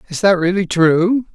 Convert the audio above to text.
Is that really true?